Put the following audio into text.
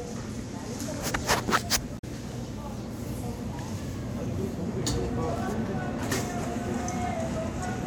(no speech)